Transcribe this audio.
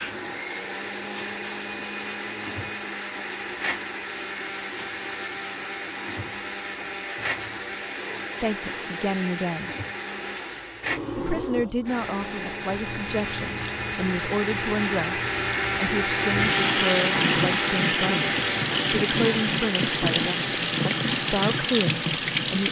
thanked us again and again. The prisoner did not offer the slightest objection, and he was ordered to undress, and to exchange his soiled and blood-stained garments for the clothing furnished by the guard. "Thou clearest," and he